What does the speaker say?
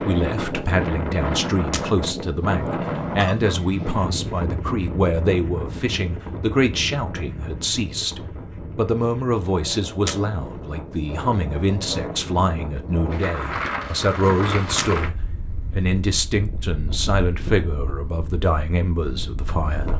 We left, paddling down stream close to the bank ; and as we passed by the creek where they were fishing, the great shouting had ceased, but the murmur of voices was loud, like the humming of insects flying at noonday. I sat, rose, and stood, an indistinct and silent figure, above the dying embers of the fire.